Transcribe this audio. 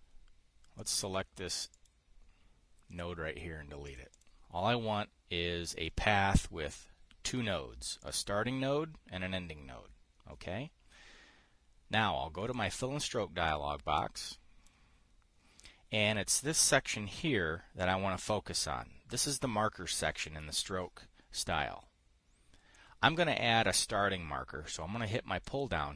Let's select this node right here and delete it. All I want is a path with two nodes, a starting node and an ending node. Okay? Now I'll go to my fill and stroke dialog box, and it's this section here that I want to focus on. This is the marker section in the stroke style. I'm going to add a starting marker, so I'm going to hit my pull down